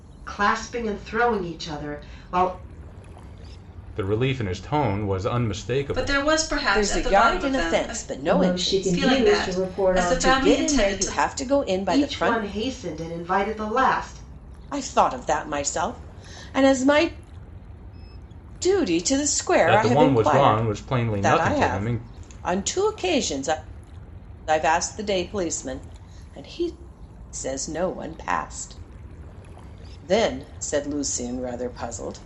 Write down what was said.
clasping and throwing each other while... The relief in his tone was unmistakable. But there was perhaps at the bottom of them a fence, but no entry. Feeling that, as the family intended, you have to go in by the front. Each one hastened and invited the last. I thought of that myself, and as my duty to the square, I have inquired. That the one was wrong was plainly nothing to him. On 2 occasions, I've asked the day policeman, and he says no one passed. Then, said Lucien, rather puzzled,